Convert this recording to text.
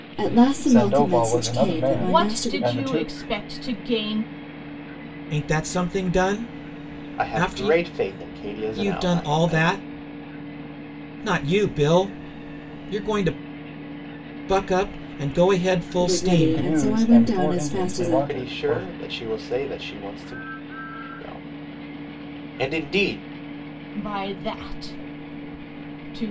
At last the Malcolm message came that my master... What did you expect to gain? Ain't that something done? I have great faith in Katie as an ally. You've done all that? Not you, Bill. You're going to buck up and go ahead full steam. And so I went down as fast as I could. Be sure that she will say that she wants to go. And indeed, by that,